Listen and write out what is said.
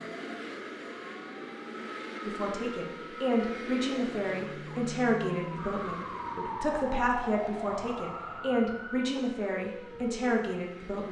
before taken, and, reaching the ferry, interrogated the boatman. Took the path he had before taken, and, reaching the ferry, interrogated the boatman.